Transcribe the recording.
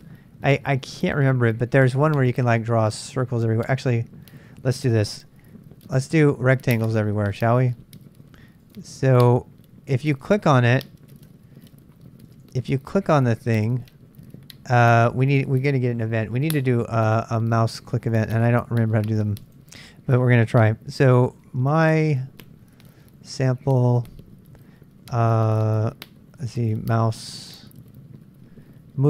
I can't remember it, but there's one where you can like draw circles everywhere. Actually, let's do this. Let's do rectangles everywhere, shall we? So if you click on it, if you click on the thing, we're gonna get an event. We need to do a mouse click event, and I don't remember how to do them, but we're gonna try. So my sample, let's see, mouse move